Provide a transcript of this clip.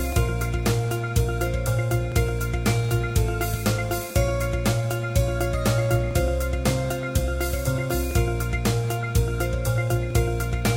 (no speech)